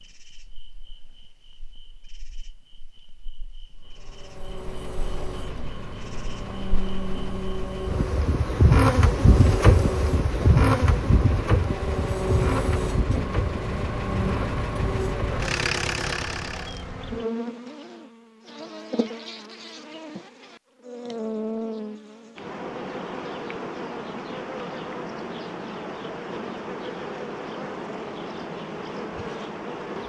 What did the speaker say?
(no speech)